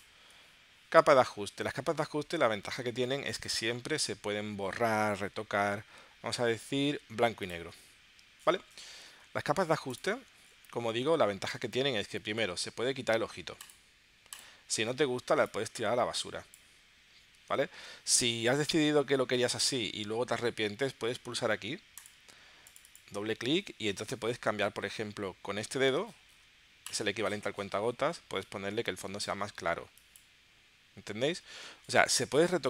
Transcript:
Capa de ajuste. Las capas de ajuste, la ventaja que tienen es que siempre se pueden borrar, retocar, vamos a decir blanco y negro, ¿vale? Las capas de ajuste, como digo, la ventaja que tienen es que primero se puede quitar el ojito. Si no te gusta, la puedes tirar a la basura, ¿vale? Si has decidido que lo querías así y luego te arrepientes, puedes pulsar aquí, doble clic, y entonces puedes cambiar, por ejemplo, con este dedo, es el equivalente al cuentagotas, puedes ponerle que el fondo sea más claro. ¿Entendéis? O sea, se puede retocar